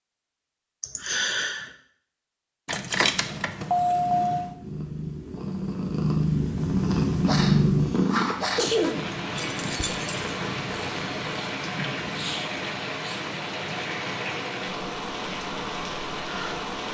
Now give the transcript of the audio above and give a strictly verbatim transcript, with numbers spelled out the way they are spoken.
(no speech)